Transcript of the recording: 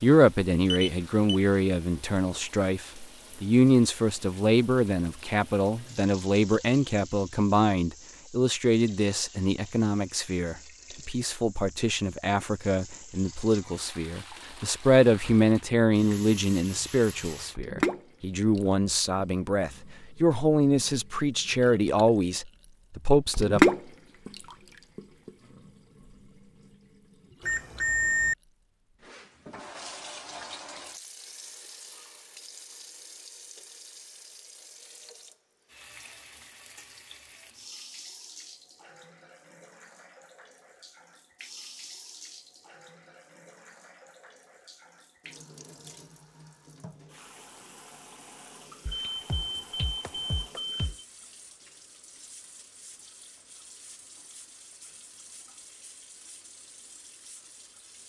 Europe, at any rate, had grown weary of internal strife. The unions, first of labor, then of capital, then of labor and capital combined, illustrated this in the economic sphere, the peaceful partition of Africa in the political sphere, the spread of humanitarian religion in the spiritual sphere. He drew one sobbing breath. "Your Holiness has preached charity always." The Pope stood up.